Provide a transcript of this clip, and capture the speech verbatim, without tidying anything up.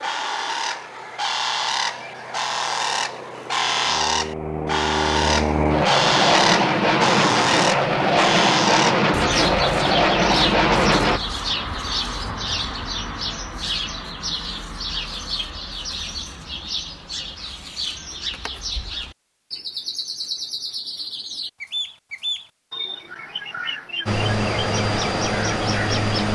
(no speech)